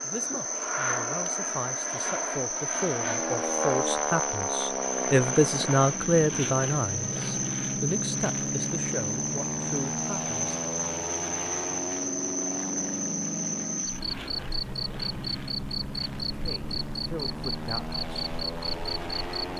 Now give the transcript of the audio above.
This much may well suffice to set forth the form of false happiness. If this is now clear to thine eyes, the next step is to show what true happiness is. Pain filled with doubts.